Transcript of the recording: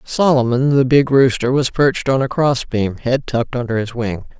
Solomon, the big rooster, was perched on a crossbeam, head tucked under his wing.